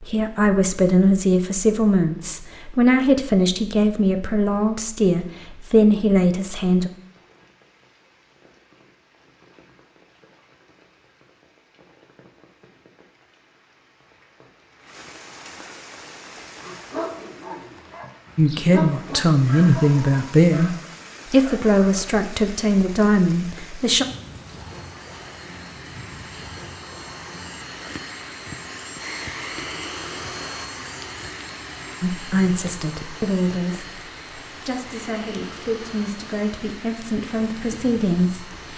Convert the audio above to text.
Here I whispered in his ear for several minutes. When I had finished, he gave me a prolonged stare. Then he laid his hand You cannot tell me anything about Ben. If the blow was struck to obtain the diamond, the shot... I insisted. It all is. Just as I had expected Mr. Gray to be absent from the proceedings,